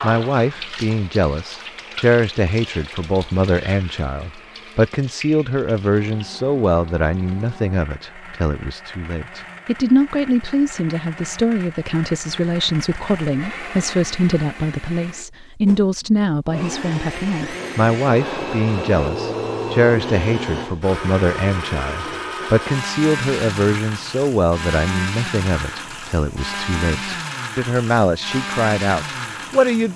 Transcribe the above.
My wife, being jealous, cherished a hatred for both mother and child, but concealed her aversion so well that I knew nothing of it till it was too late. It did not greatly please him to have the story of the Countess's relations with Quadling, as first hinted at by the police, endorsed now by his friend Paquin. My wife, being jealous, cherished a hatred for both mother and child, but concealed her aversion so well that I knew nothing of it till it was too late. In her malice she cried out, "What are you